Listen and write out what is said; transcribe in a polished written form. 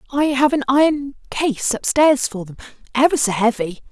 I have an iron case upstairs for them, ever so heavy.